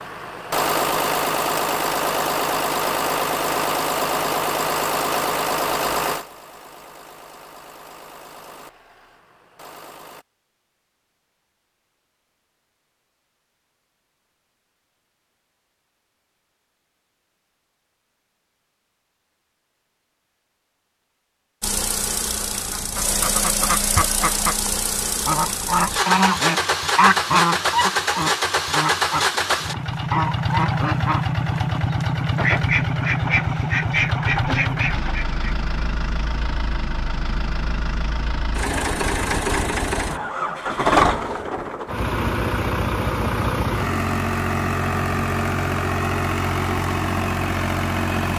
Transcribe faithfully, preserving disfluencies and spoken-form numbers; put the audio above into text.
(no speech)